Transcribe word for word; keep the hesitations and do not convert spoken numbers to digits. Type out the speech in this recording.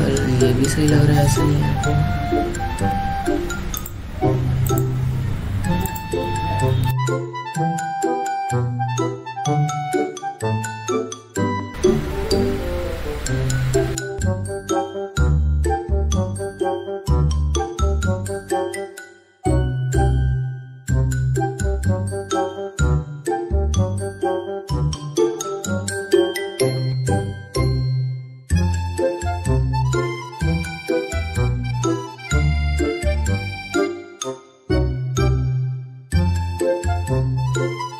ये भी सही लग रहा है, ऐसे नहीं है।